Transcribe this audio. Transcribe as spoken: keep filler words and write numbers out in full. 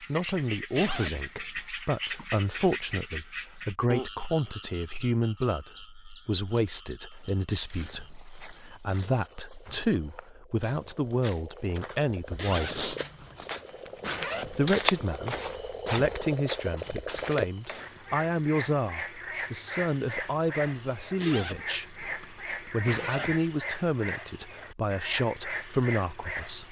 not only author's ink, but, unfortunately, a great quantity of human blood was wasted in the dispute, and that, too, without the world being any the wiser. The wretched man, collecting his strength, exclaimed, "I am your Tsar, the son of Ivan Vassilievich," when his agony was terminated by a shot from an arquebus.